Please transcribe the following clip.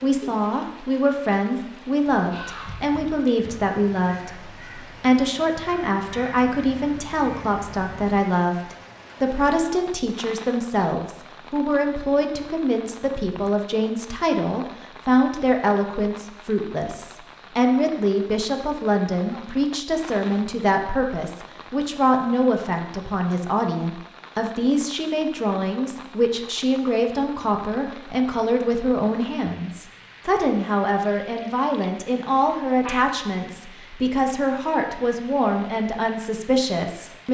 We saw, we were friends, we loved, and we believed that we loved. And a short time after I could even tell Klopstock that I loved. The Protestant teachers themselves, who were employed to convince the people of Jane's title, found their eloquence fruitless, and Ridley, Bishop of London, preached a sermon to that purpose, which wrought no effect upon his audience. Of these she made drawings, which she engraved on copper and coloured with her own hands. Sudden, however, and violent in all her attachments, because her heart was warm and unsuspicious.